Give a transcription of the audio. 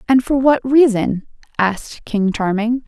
"And for what reason?" asked King Charming.